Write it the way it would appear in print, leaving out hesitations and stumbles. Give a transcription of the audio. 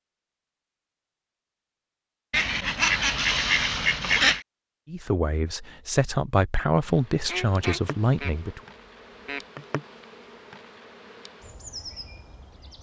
Ether waves set up by powerful discharges of lightning between